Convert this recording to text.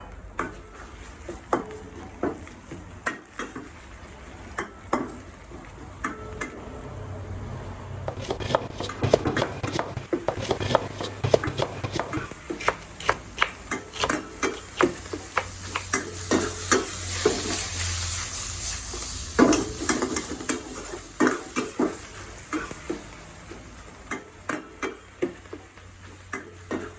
(no speech)